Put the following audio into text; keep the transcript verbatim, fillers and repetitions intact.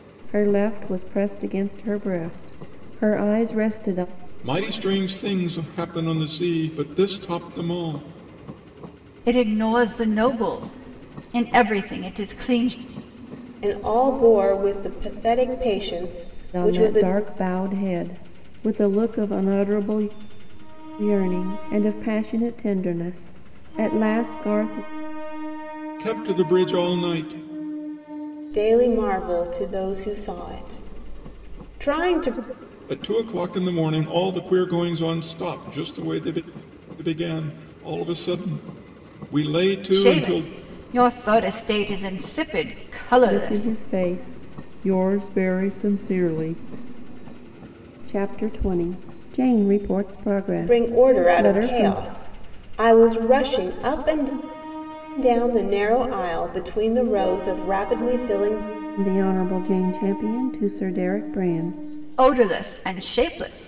Her left was pressed against her breast. Her eyes rested on... Mighty strange things have happened on the sea, but this topped them all. It ignores the noble. In everything it is clean. And all bore with the pathetic patience on which was a dark bowed head, with a look of unutterable yearning and of passionate tenderness. At last Garth kept to the bridge all night. Daily marvel to those who saw it. Trying to... At two o'clock in the morning, all the queer goings-on stopped, just the way they, be they began. All of a sudden, we lay to Shaven, until... Your thought estate is insipid, colorless. Look in his face. Yours very sincerely. Chapter twenty. Jane reports progress. Bring order out Letter of chaos. From... I was rushing up and down the narrow aisle between the rows of rapidly filling... The Honorable Jane Champion to Sir Derek Brand. Odorless and shapeless,